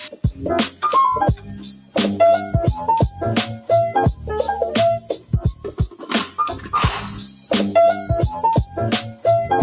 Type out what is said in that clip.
(no speech)